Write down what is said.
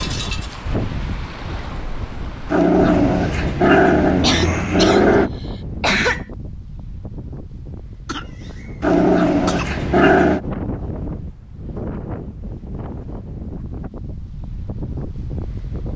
(no speech)